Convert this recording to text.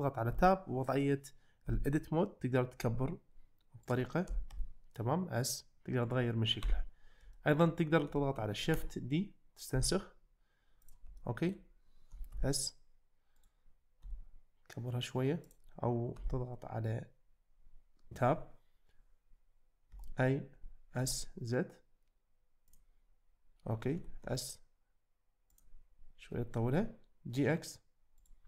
اضغط على تاب ووضعية الإديت مود تقدر تكبر بطريقة تمام اس، تقدر تغير من شكلها. أيضا تقدر تضغط على شيفت دي تستنسخ، اوكي اس كبرها شوية، أو تضغط على تاب اي اس زد، اوكي اس شوية تطولها جي اكس